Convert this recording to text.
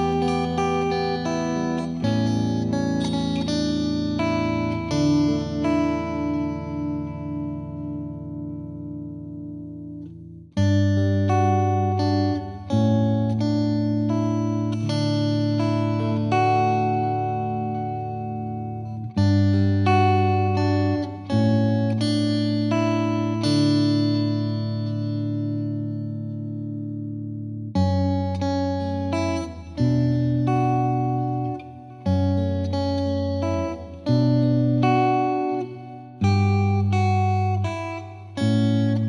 (no speech)